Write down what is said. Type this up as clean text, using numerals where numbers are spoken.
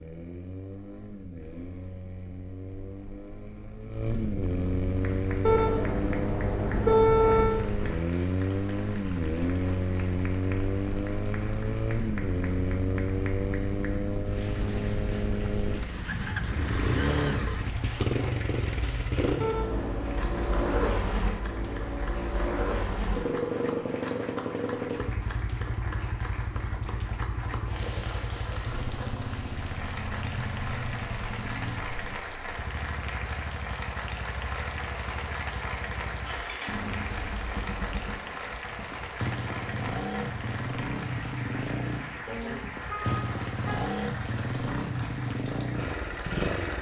(no speech)